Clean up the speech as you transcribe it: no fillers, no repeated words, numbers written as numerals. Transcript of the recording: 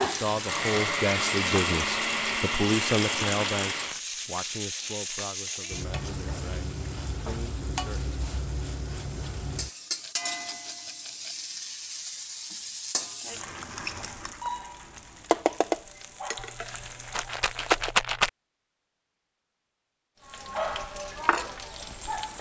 Saw the whole ghastly business. The police on the canal banks, watching the slow progress of the men who get dragged, clinging to the curtains.